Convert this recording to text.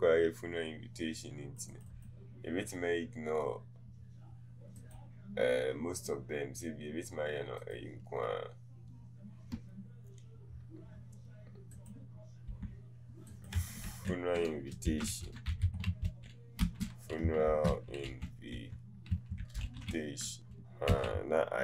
kwa phone invitation into it may ignore most of them say be with my funeral invitation. Now I